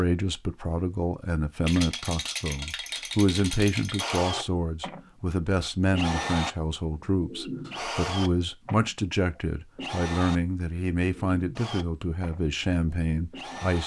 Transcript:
courageous but prodigal and effeminate coxcomb, who is impatient to cross swords with the best men in the French household troops, but who is much dejected by learning that he may find it difficult to have his champagne iced